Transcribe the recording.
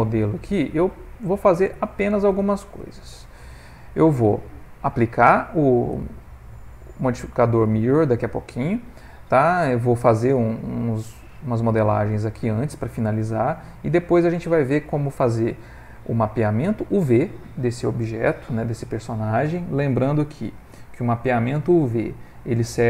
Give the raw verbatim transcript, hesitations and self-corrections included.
modelo aqui, eu vou fazer apenas algumas coisas. Eu vou aplicar o modificador Mirror daqui a pouquinho, tá? Eu vou fazer um, uns, umas modelagens aqui antes para finalizar e depois a gente vai ver como fazer o mapeamento U V desse objeto, né, desse personagem. Lembrando que, que o mapeamento U V ele serve